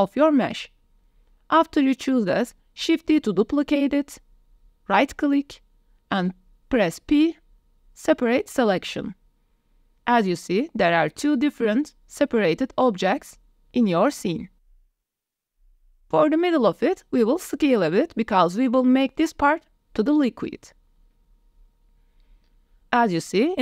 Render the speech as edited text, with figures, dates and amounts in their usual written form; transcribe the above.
of your mesh. After you choose this, Shift D to duplicate it, right-click, and press P, separate selection. As you see, there are two different separated objects in your scene. For the middle of it, we will scale a bit because we will make this part to the liquid. As you see,